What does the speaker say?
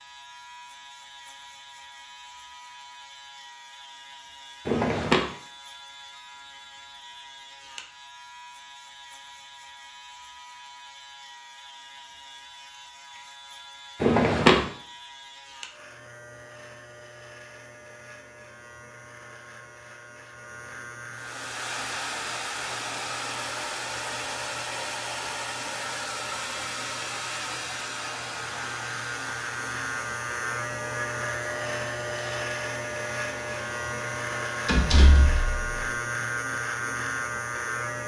(no speech)